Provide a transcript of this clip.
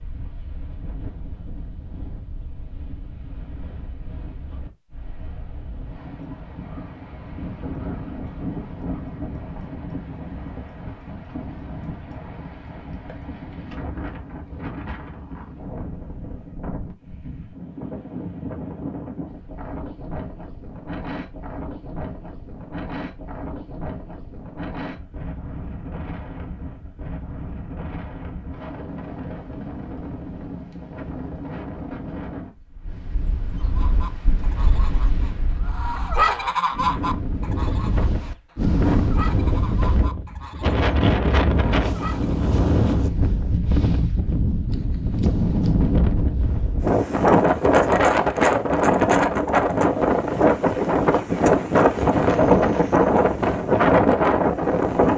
(no speech)